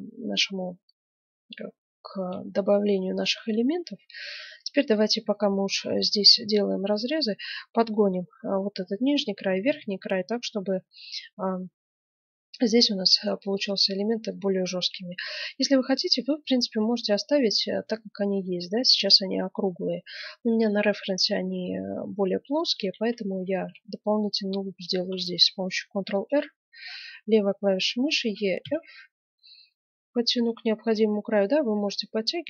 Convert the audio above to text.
к добавлению наших элементов. Теперь давайте, пока мы уж здесь делаем разрезы, подгоним вот этот нижний край, верхний край, так, чтобы здесь у нас получался элементы более жесткими. Если вы хотите, вы, в принципе, можете оставить так, как они есть. Да? Сейчас они округлые. У меня на референсе они более плоские, поэтому я дополнительный луп сделаю здесь с помощью Ctrl-R. Левая клавиша мыши, EF. Подтяну к необходимому краю. Да, вы можете подтягивать.